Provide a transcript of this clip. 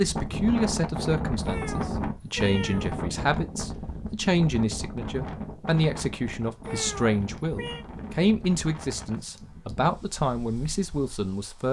This peculiar set of circumstances, the change in Geoffrey's habits, the change in his signature, and the execution of his strange will, came into existence about the time when Mrs. Wilson was first